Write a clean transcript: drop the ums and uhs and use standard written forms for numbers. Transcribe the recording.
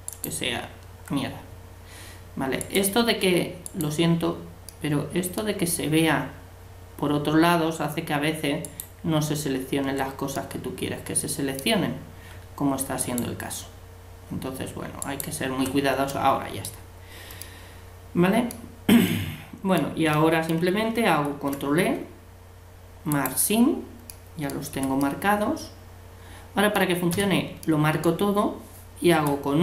que sea mierda. Vale, esto de que, lo siento, pero esto de que se vea por otros lados hace que a veces no se seleccionen las cosas que tú quieres que se seleccionen, como está siendo el caso. Entonces, bueno, hay que ser muy cuidadoso. Ahora ya está. ¿Vale? Bueno, y ahora simplemente hago Control E, Mark Sin, ya los tengo marcados. Ahora, para que funcione, lo marco todo y hago con